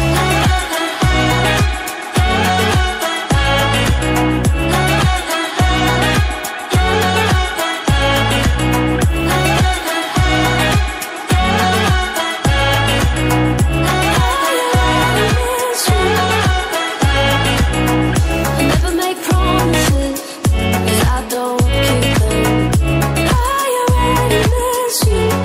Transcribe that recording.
(no speech)